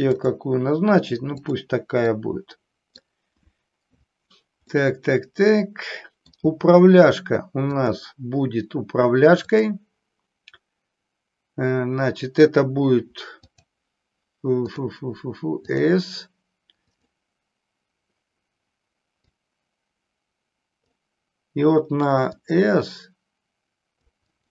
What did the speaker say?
ее какую назначить, ну пусть такая будет. Так. Управляшка у нас будет управляшкой. Значит, это будет S. И вот на S